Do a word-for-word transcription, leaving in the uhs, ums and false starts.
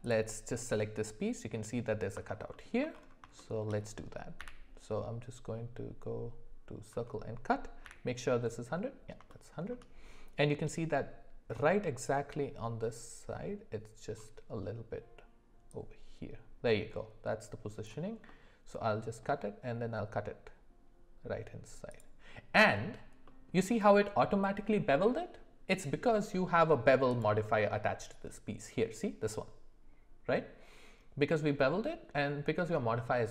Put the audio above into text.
let's just select this piece. You can see that there's a cutout here. So let's do that. So I'm just going to go to circle and cut. Make sure this is one hundred. Yeah, that's one hundred. And you can see that right exactly on this side, it's just a little bit over here. There you go. That's the positioning. So I'll just cut it and then I'll cut it right hand side. And you see how it automatically beveled it? It's because you have a bevel modifier attached to this piece here. See this one, right? Because we beveled it and because your modifier is